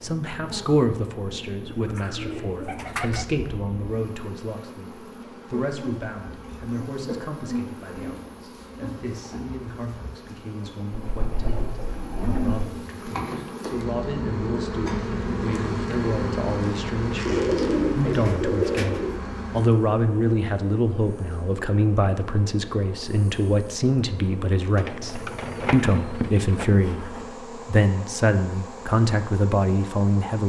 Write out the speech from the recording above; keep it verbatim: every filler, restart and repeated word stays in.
Some half score of the foresters, with Master Ford, had escaped along the road towards Locksley. The rest were bound, and their horses confiscated by the outlaws, and this and the Carfax became his woman quite tempted, and Robin concluded. So Robin and Will Stewart waved farewell to all these strange friends, and made on towards Gambler. Although Robin really had little hope now of coming by the Prince's grace into what seemed to be but his rights. Futile, if infuriating. Then, suddenly, contact with a body falling heavily